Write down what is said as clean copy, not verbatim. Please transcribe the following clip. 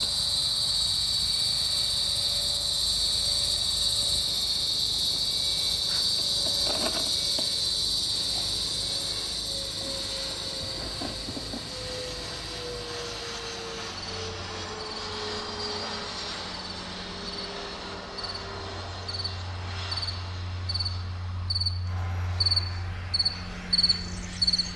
(no speech)